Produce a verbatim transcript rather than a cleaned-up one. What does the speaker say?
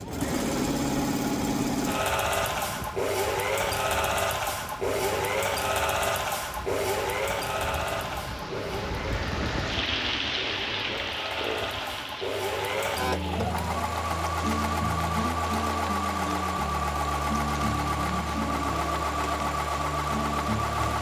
(no speech)